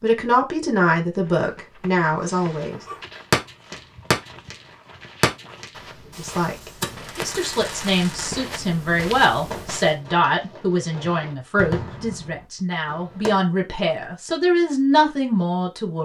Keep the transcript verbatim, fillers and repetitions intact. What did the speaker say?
But it cannot be denied that the book, now as always, is like. Mister Slit's name suits him very well, said Dot, who was enjoying the fruit. It is wrecked now, beyond repair, so there is nothing more to worry